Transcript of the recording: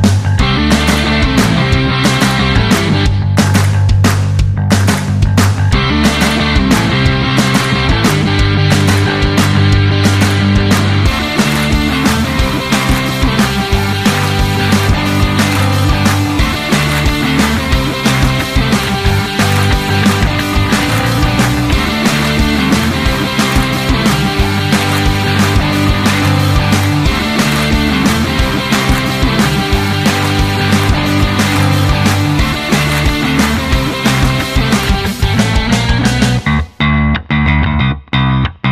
(no speech)